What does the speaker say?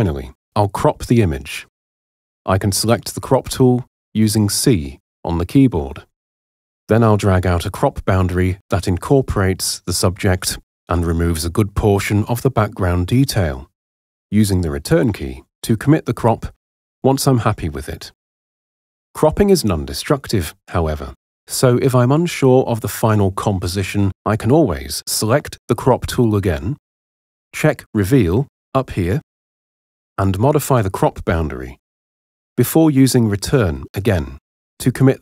Finally, I'll crop the image. I can select the crop tool using C on the keyboard. Then I'll drag out a crop boundary that incorporates the subject and removes a good portion of the background detail, using the return key to commit the crop once I'm happy with it. Cropping is non-destructive, however, so if I'm unsure of the final composition, I can always select the crop tool again, check Reveal up here, and modify the crop boundary, before using Return again to commit